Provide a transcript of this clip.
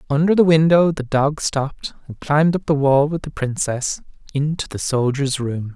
Under the window the dog stopped and climbed up the wall with the princess into the soldier's room.